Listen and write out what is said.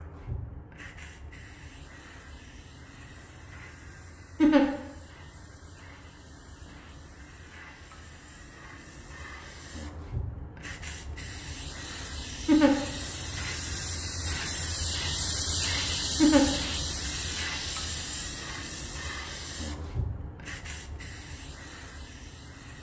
(no speech)